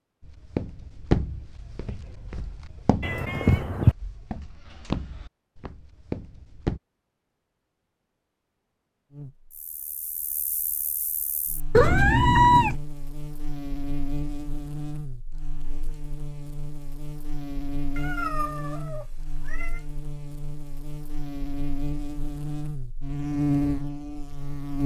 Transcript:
(no speech)